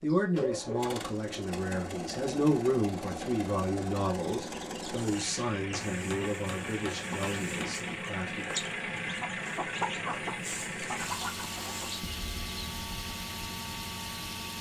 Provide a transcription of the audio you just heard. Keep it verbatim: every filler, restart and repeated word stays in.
The ordinary small collection of rarities has no room for three-volume novels, those signs manual of our British dullness and craftiness.